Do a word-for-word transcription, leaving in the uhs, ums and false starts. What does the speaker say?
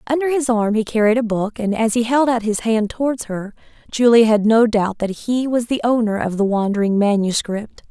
Under his arm he carried a book, and as he held out his hand towards her, Julia had no doubt that he was the owner of the wandering manuscript.